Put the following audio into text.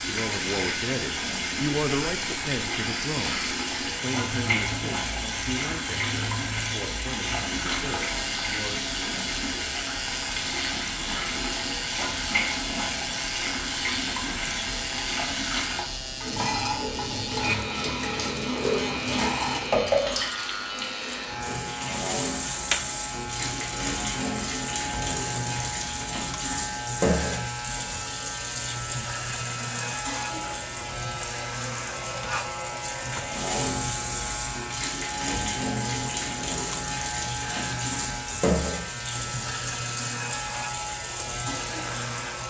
The Lord of War was added. You are the rightful heir to the throne. Claim of Henry VI must be Lancaster, or Clement Henry III, or...